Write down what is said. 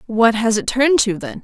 What has it turned to then?